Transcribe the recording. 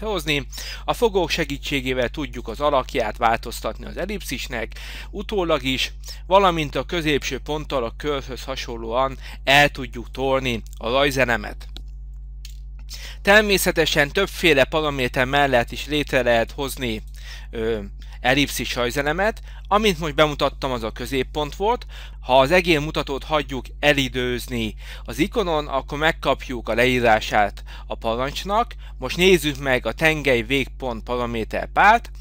hozni. A fogók segítségével tudjuk az alakját változtatni az ellipszisnek, utólag is, valamint a középső ponttal a körhöz hasonlóan el tudjuk tolni a rajzelemet. Természetesen többféle paraméter mellett is létre lehet hozni ellipszis rajzelemet. Amint most bemutattam, az a középpont volt. Ha az egér mutatót hagyjuk elidőzni az ikonon, akkor megkapjuk a leírását a parancsnak. Most nézzük meg a tengely végpont paraméter párt.